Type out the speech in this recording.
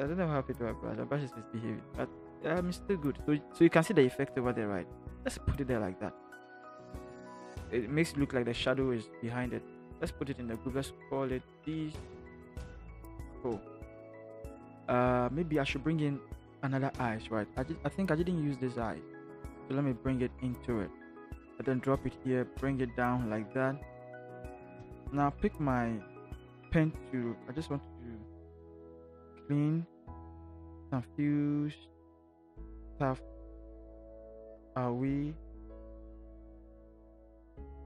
I don't know how happy to have Ash. Ash is misbehaving, but it's still good. So you can see the effect over there, right? Let's put it there like that. It makes it look like the shadow is behind it. Let's put it in the group. Let's call it this. Cool. Maybe I should bring in another eyes, right? I think I didn't use this eye, so let me bring it into it, and then drop it here, bring it down like that. Now pick my pen tool. I just want to clean, confuse stuff away.